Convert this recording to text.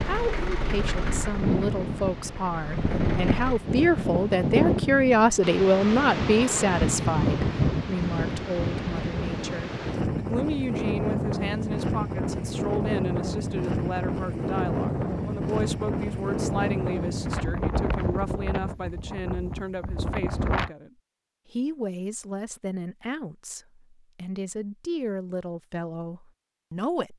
how impatient some little folks are, and how fearful that their curiosity will not be satisfied, remarked Old Mother Nature. Gloomy Eugene, with his hands in his pockets, had strolled in and assisted at the latter part of the dialogue. When the boy spoke these words slightingly of his sister, he took him roughly enough by the chin and turned up his face to look at it. He weighs less than an ounce, and is a dear little fellow. Know it,